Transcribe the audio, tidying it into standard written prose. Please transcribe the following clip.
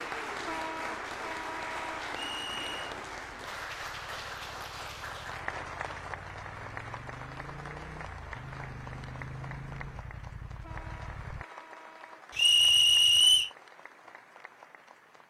(no speech)